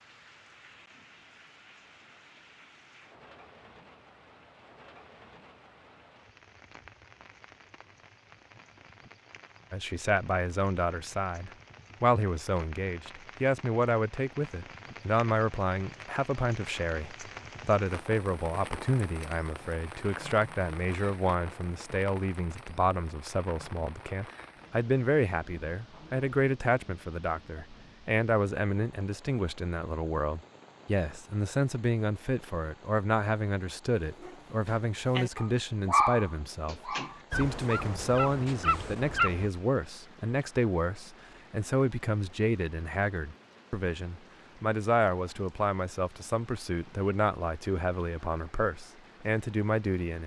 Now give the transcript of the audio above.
As she sat by his own daughter's side, while he was so engaged, he asked me what I would take with it, and on my replying, half a pint of sherry, thought it a favorable opportunity, I am afraid, to extract that measure of wine from the stale leavings at the bottoms of several small decanters. I had been very happy there. I had a great attachment for the doctor, and I was eminent and distinguished in that little world. Yes, and the sense of being unfit for it, or of not having understood it, or of having shown his condition in spite of himself, seems to make him so uneasy that next day he is worse, and next day worse, and so he becomes jaded and haggard. Provision. My desire was to apply myself to some pursuit that would not lie too heavily upon her purse, and to do my duty in it.